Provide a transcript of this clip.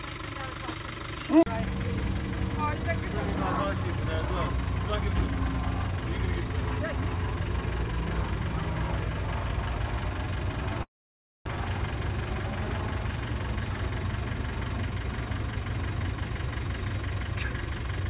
(no speech)